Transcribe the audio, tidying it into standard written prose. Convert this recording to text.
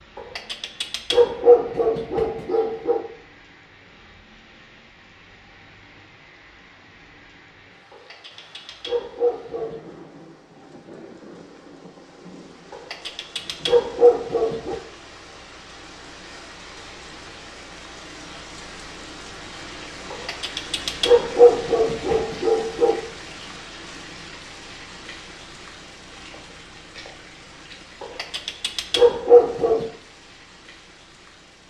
(no speech)